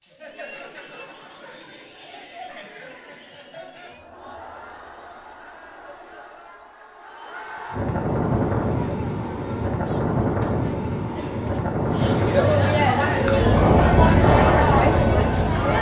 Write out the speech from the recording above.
(no speech)